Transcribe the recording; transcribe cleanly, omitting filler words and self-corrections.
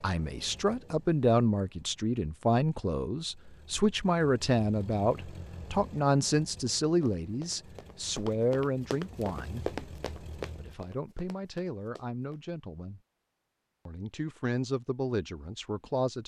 I may strut up and down Market Street in fine clothes, switch my rattan about, talk nonsense to silly ladies, swear and drink wine. But if I don't pay my tailor, I'm no gentleman." Two friends of the belligerents were closeted